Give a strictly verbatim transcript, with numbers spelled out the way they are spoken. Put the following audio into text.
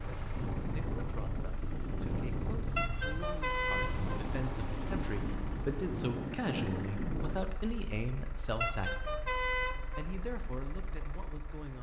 as Nicholas Rostóv took a close and orderly part in the defense of his country, but did so casually, without any aim at self-sacrifice, and he therefore looked at what was going